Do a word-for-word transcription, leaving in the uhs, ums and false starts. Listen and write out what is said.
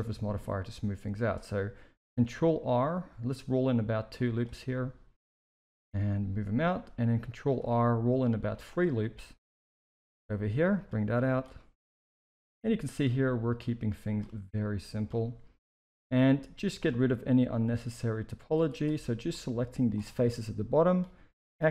surface modifier to smooth things out. So Control R, let's roll in about two loops here and move them out, and then Control R, roll in about three loops over here, bring that out. And you can see here we're keeping things very simple. And just get rid of any unnecessary topology. So just selecting these faces at the bottom,